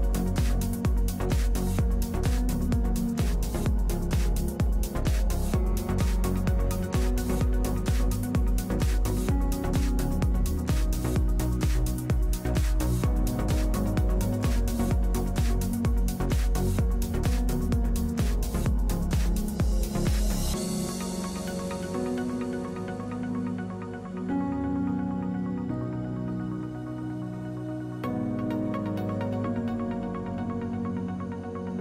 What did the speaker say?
(no speech)